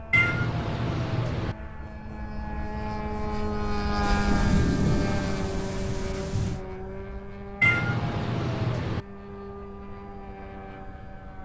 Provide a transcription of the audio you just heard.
(no speech)